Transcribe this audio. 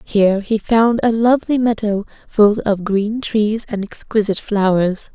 Here he found a lovely meadow full of green trees and exquisite flowers.